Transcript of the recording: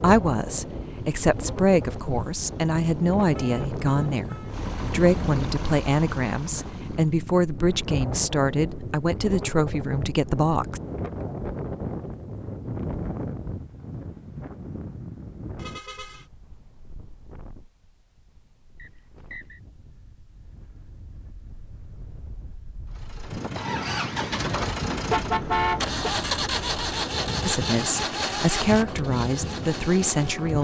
"I was. Except Sprague, of course, and I had no idea he'd gone there. Drake wanted to play anagrams, and before the bridge games started, I went to the trophy room to get the box." As characterized the 3-century-old